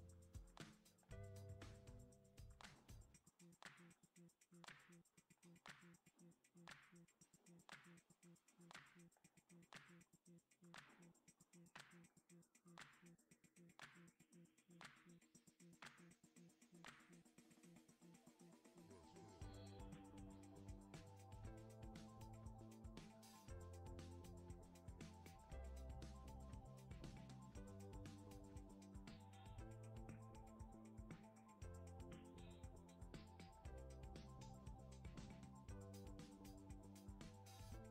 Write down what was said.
(no speech)